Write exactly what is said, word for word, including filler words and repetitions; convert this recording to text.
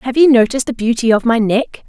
Have you noticed the beauty of my neck?